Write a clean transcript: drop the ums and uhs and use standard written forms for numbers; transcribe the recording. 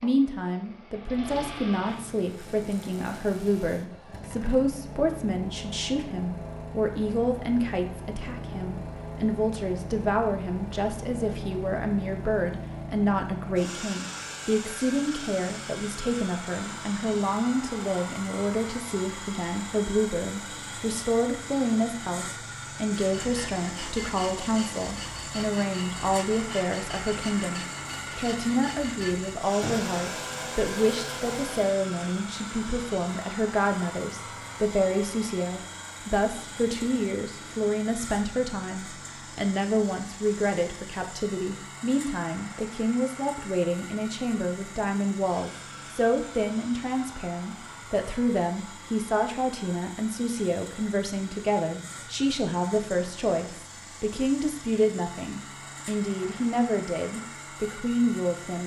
Meantime, the princess could not sleep for thinking of her bluebird. Suppose sportsmen should shoot him, or eagles and kites attack him, and vultures devour him just as if he were a mere bird and not a great king. The exceeding care that was taken of her, and her longing to live in order to see again her bluebird, restored Florina's health and gave her strength to call a council and arrange all the affairs of her kingdom. Troutina agreed with all her heart, but wished that the ceremony should be performed at her godmother's, the fairy Soussio. Thus, for 2 years, Florina spent her time, and never once regretted her captivity. Meantime, the king was left waiting in a chamber with diamond walls, so thin and transparent that through them he saw Troutina and Soussio conversing together. She shall have the first choice. The king disputed nothing. Indeed, he never did. The queen ruled him